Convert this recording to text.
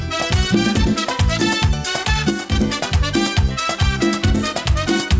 (no speech)